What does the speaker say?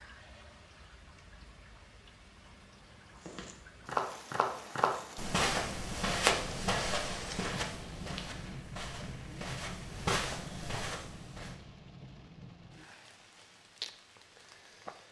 (no speech)